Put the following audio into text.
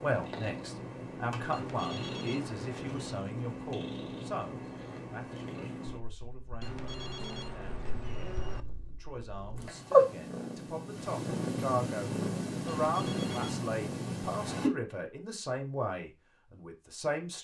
Well, next, our cut one is as if you were sewing your cord. So, actually, saw a sort of rainbow. Troy's arm was still again to pop the top of the cargo. Hurrah, last lady passed the river in the same way and with the same